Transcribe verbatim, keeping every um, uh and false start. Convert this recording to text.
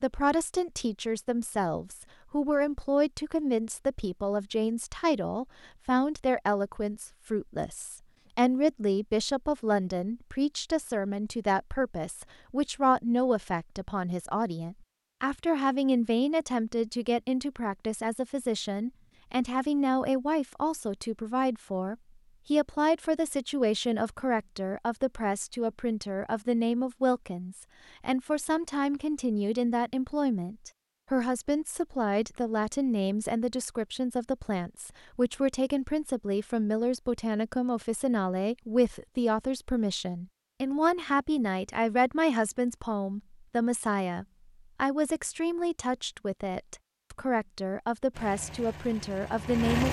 the Protestant teachers themselves, who were employed to convince the people of Jane's title, found their eloquence fruitless, and Ridley, Bishop of London, preached a sermon to that purpose, which wrought no effect upon his audience. After having in vain attempted to get into practice as a physician, and having now a wife also to provide for, he applied for the situation of corrector of the press to a printer of the name of Wilkins, and for some time continued in that employment. Her husband supplied the Latin names and the descriptions of the plants, which were taken principally from Miller's Botanicum Officinale, with the author's permission. In one happy night I read my husband's poem, The Messiah. I was extremely touched with it. Corrector of the press to a printer of the name of